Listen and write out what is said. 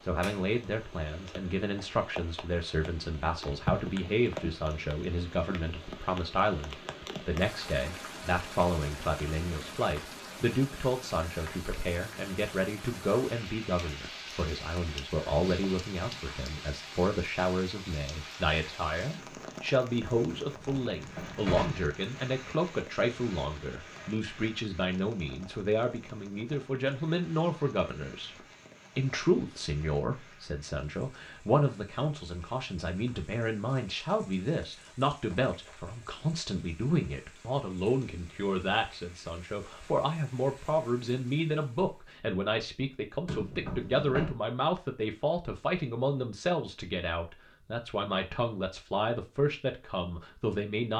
So having laid their plans and given instructions to their servants and vassals how to behave to Sancho in his government of the Promised Island, the next day, that following Clavileño's flight, the Duke told Sancho to prepare and get ready to go and be governor, for his islanders were already looking out for him as for the showers of May. Thy attire shall be hose of full length, a long jerkin, and a cloak a trifle longer. Loose breeches by no means, for they are becoming neither for gentlemen nor for governors. In truth, señor, said Sancho, one of the counsels and cautions I mean to bear in mind shall be this, not to belt, for I'm constantly doing it. God alone can cure that, said Sancho, for I have more proverbs in me than a book, and when I speak they come so thick together into my mouth that they fall to fighting among themselves to get out. That's why my tongue lets fly the first that come, though they may not